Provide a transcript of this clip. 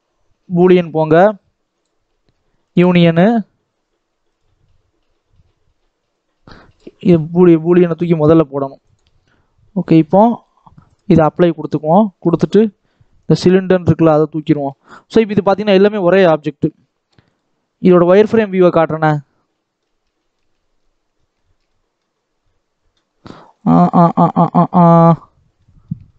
Boolean போங்க, union, பூலியனை தூக்கி முதல்ல போடணும். ஓகே, இப்போ இதை அப்ளை கொடுத்துக்குவோம். கொடுத்துட்டு இந்த சிலிண்டர் இருக்குல்ல அதை தூக்கிடுவோம். ஸோ இப்போ இது பார்த்தீங்கன்னா எல்லாமே ஒரே ஆப்ஜெக்ட். இதோட ஒயர் ஃப்ரேம் வியூவை காட்டுறேண்ணே.